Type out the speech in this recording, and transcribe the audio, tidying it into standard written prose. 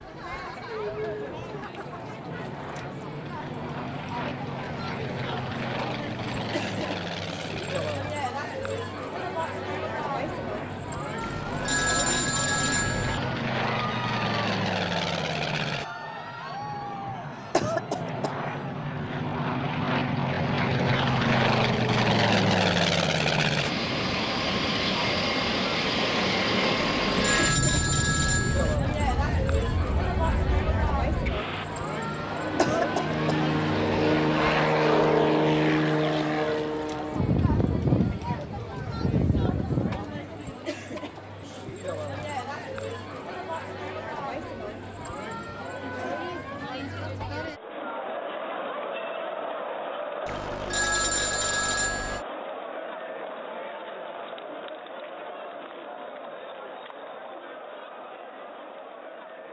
(no speech)